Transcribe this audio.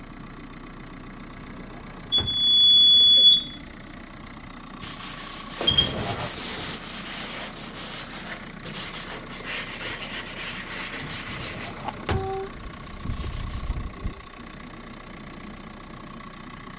(no speech)